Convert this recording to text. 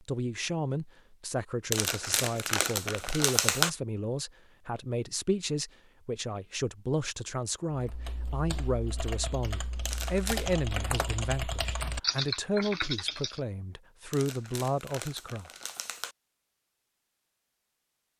W. Sharman, Secretary of the Society for the Repeal of the Blasphemy Laws, had made speeches which I should blush to transcribe, I rose to respond. Every enemy has been vanquished, and eternal peace proclaimed through the blood of his Christ.